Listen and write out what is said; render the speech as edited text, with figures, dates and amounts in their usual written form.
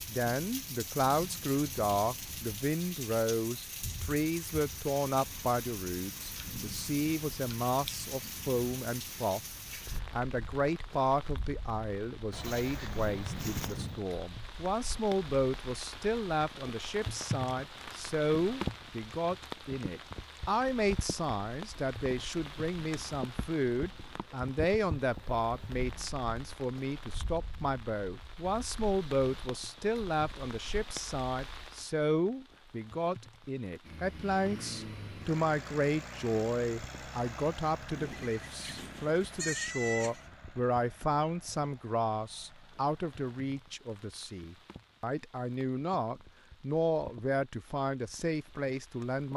Then the clouds grew dark, the wind rose, trees were torn up by the roots, the sea was a mass of foam and froth, and a great part of the isle was laid waste with the storm. One small boat was still left on the ship's side, so we got in it. I made signs that they should bring me some food, and they on their part made signs for me to stop my boat. One small boat was still left on the ship's side, so we got in it. At length, to my great joy, I got up to the cliffs, close to the shore, where I found some grass, out of the reach of the sea. I knew not, nor where to find a safe place to land